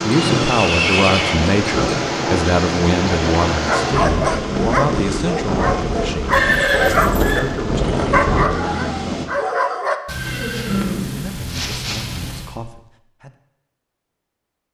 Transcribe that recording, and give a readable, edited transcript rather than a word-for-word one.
Use of power derived from nature, as that of wind and water and steam, will not be essential market machine. Coffee.